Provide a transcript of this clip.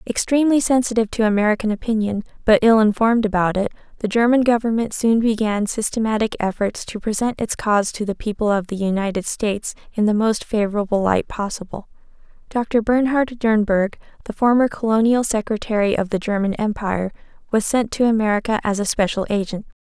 Extremely sensitive to American opinion, but ill-informed about it, the German government soon began systematic efforts to present its cause to the people of the United States in the most favorable light possible. Dr. Bernhard Dernburg, the former colonial secretary of the German Empire, was sent to America as a special agent.